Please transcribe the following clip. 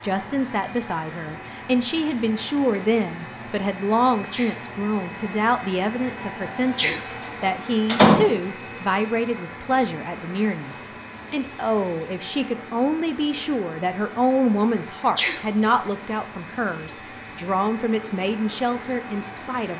Justin sat beside her, and she had been sure then, but had long since grown to doubt the evidence of her senses, that he, too, vibrated with pleasure at the nearness. And oh, if she could only be sure that her own woman's heart had not looked out from hers, drawn from its maiden shelter in spite of